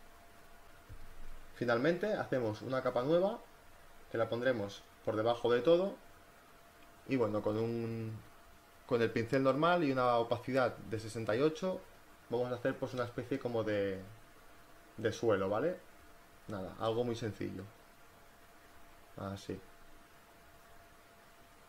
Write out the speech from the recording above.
Finalmente hacemos una capa nueva que la pondremos por debajo de todo y bueno, con el pincel normal y una opacidad de 68 vamos a hacer pues una especie como de suelo, ¿vale? Nada, algo muy sencillo. Así.